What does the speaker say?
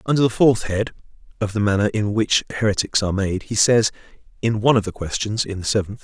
Under the fourth head of the manner in which heretics are made, he says in one of the questions, in the 7th,